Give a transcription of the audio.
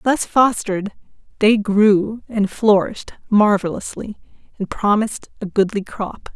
Thus fostered, they grew and flourished marvelously and promised a goodly crop.